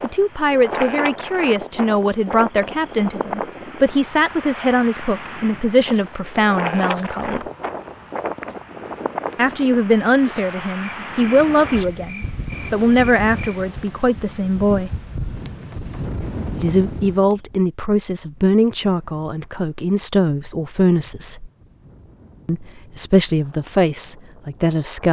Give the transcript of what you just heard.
The two pirates were very curious to know what had brought their captain to them, but he sat with his head on his hook in a position of profound melancholy. After you have been unfair to him, he will love you again, but will never afterwards be quite the same boy. It is evolved in the process of burning charcoal and coke in stoves or furnaces, especially of the face, like that of Scar.